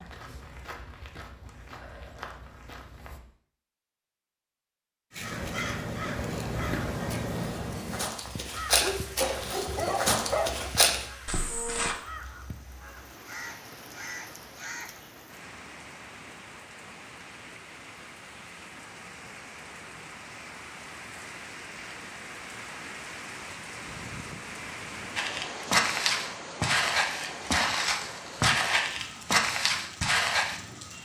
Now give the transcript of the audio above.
(no speech)